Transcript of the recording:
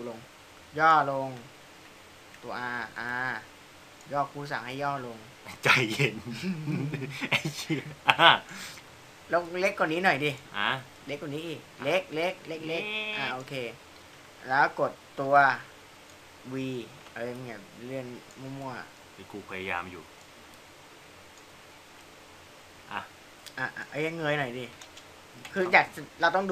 ลงย่อลงตัว R ย่อครูสั่งให้ย่อลงใจเย็นไอ้เชี่ยลงเล็กกว่านี้หน่อยดิเล็กกว่านี้อีกเล็กโอเคแล้วกดตัว V อะไรเงี้ยเลื่อนมั่วๆที่กูพยายามอยู่ไอ้เงยหน่อยดิคืออยากเราต้อง